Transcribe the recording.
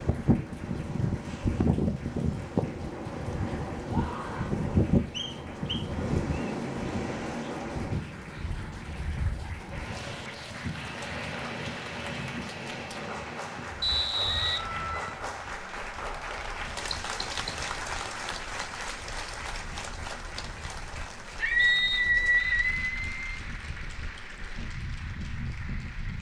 (no speech)